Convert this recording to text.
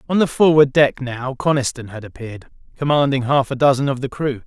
On the forward deck now, Coniston had appeared, commanding 6 of the crew.